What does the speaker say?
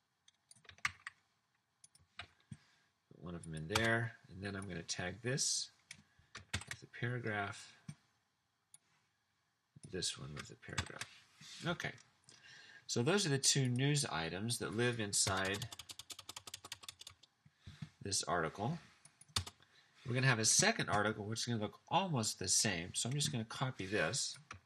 Put one of them in there, and then I'm going to tag this with a paragraph, this one with a paragraph. Okay, so those are the two news items that live inside this article. We're going to have a second article which is going to look almost the same, so I'm just going to copy this